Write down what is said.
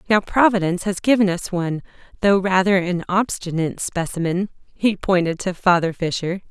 Now Providence has given us one, though rather an obstinate specimen." He pointed to Father Fisher.